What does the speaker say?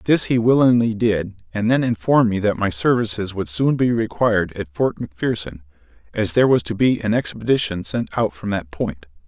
This he willingly did, and then informed me that my services would soon be required at Fort McPherson, as there was to be an expedition sent out from that point.